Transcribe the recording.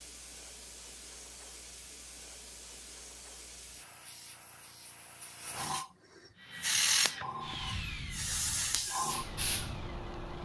(no speech)